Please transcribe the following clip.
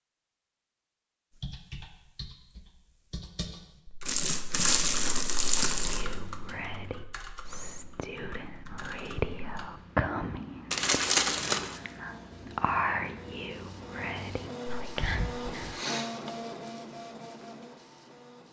You ready? Student radio coming. Are you ready? Oh my god.